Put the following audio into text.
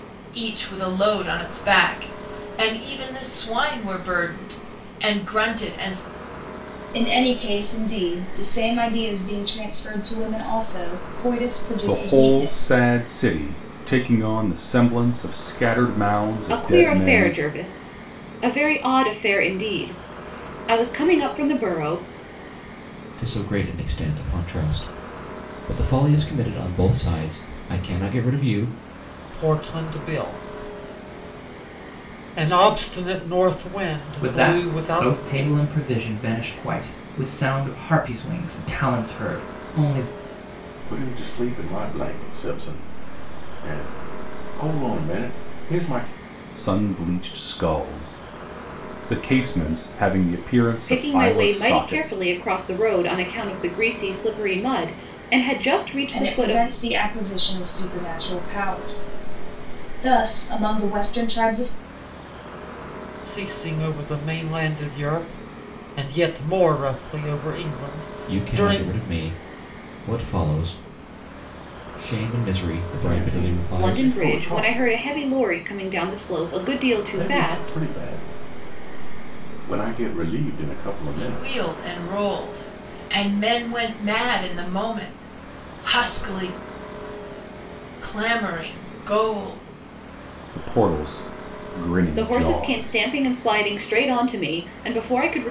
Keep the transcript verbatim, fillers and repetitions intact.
each with a load on its back, and even the swine were burdened, and grunted and... In any case, indeed, the same idea is being transferred to women also. Coitus produces the whole weakness. Sad city, taking on the semblance of scattered mounds of A queer dead affair, males. Jervis. A very odd affair indeed. I was coming up from the burrow... To so great an extent upon trust. But the folly is committed on both sides. I cannot get rid of you. Portland Bill. An obstinate north wind. With that, without both table and provision vanished quite, with sound of harpies' wings and talons heard. Only... Put him to sleep in my blanket, Simpson. And hold on a minute. Here's my... sun-bleached skulls. The casements having the appearance Picking of my way mighty sockets. carefully across the road on account of the greasy, slippery mud, and had just reached and the foot of... And it prevents the acquisition of supernatural powers. Thus, among the western tribes of... ceasing over the mainland of Europe, and yet more roughly over England. You cannot During... get rid of me. What follows? Shame and misery, the bright bitterly replies. London Bridge, when I heard a heavy lorry coming down the slope a good deal too that fast. Pretty bad. When I get relieved in a couple of minutes. Squealed and rolled, and men went mad in the moment, huskily, clamoring, gold. The portals, grinning The horses jaws. came stamping and sliding straight onto me, and before I could